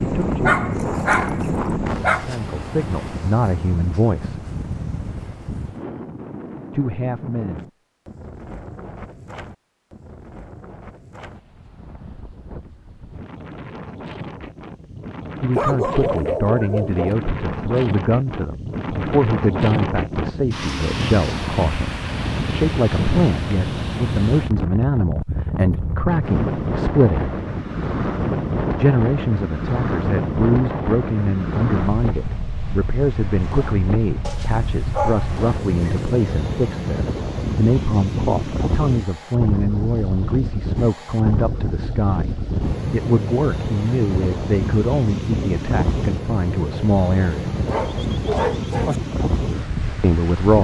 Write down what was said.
Mechanical signal, not a human voice. 2.5 minutes. He returned quickly, darting into the ocean to throw the gun to them, before he could dive back to safety where shells caught him. Shaped like a plant, yet with the motions of an animal, and cracking, splitting. Generations of attackers had bruised, broken, and undermined it. Repairs had been quickly made, patches thrust roughly into place and fixed there. The napalm puffed, tongues of flame and oil and greasy smoke climbed up to the sky. It would work, he knew, if they could only keep the attack confined to a small area. Chamber with raw